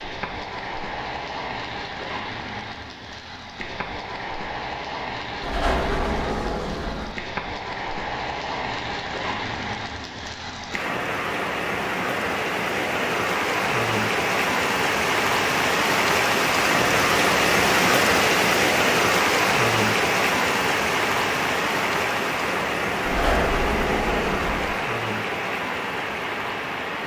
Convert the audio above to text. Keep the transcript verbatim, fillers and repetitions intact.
(no speech)